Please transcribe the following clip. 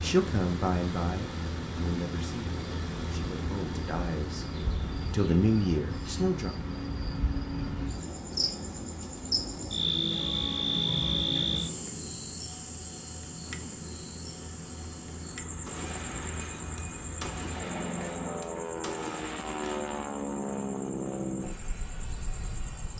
She'll come by and by, and you'll never see her. She went home to Dives till the new year. Snowdrop.